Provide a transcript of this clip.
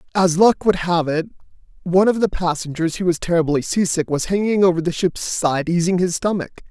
As luck would have it, one of the passengers who was terribly seasick was hanging over the ship's side, easing his stomach.